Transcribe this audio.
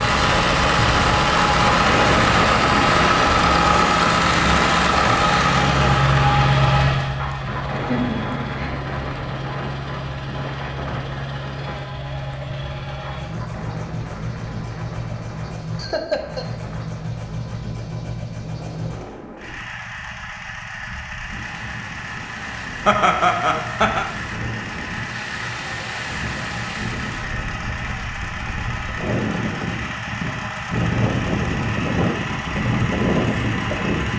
(no speech)